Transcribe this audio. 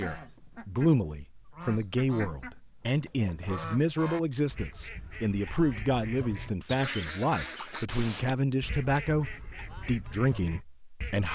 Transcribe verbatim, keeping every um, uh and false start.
gloomily from the gay world and end his miserable existence in the approved Guy Livingston fashion of life between Cavendish tobacco, deep drinking, and